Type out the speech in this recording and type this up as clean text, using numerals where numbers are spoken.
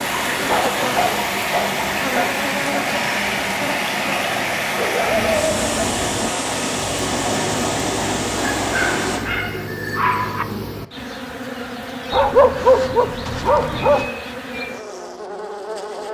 (no speech)